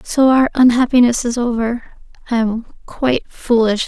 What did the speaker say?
So our unhappiness is over. I'm quite foolish